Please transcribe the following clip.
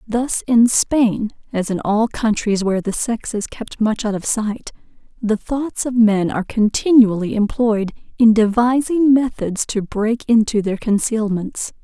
Thus, in Spain, as in all countries where the sex is kept much out of sight, the thoughts of men are continually employed in devising methods to break into their concealments.